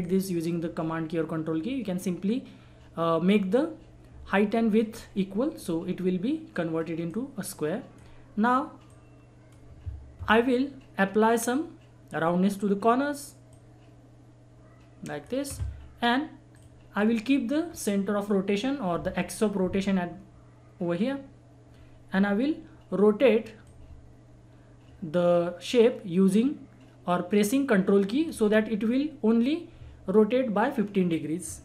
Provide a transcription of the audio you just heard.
this using the command key or control key, you can simply make the height and width equal, so it will be converted into a square. Now I will apply some roundness to the corners like this, and I will keep the center of rotation or the axis of rotation at over here, and I will rotate the shape using or pressing control key so that it will only rotate by 15 degrees.